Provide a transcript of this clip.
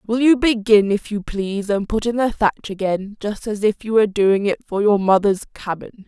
Will you begin, if you please, and put in the thatch again, just as if you were doing it for your mother's cabin?"